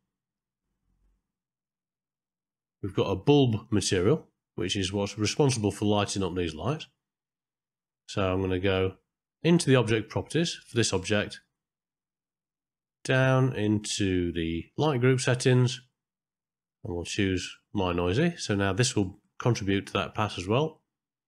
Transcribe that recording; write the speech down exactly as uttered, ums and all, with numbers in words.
We've got a bulb material, which is what's responsible for lighting up these lights. So I'm going to go into the object properties for this object, down into the light group settings, and we'll choose My Noisy. So now this will contribute to that pass as well.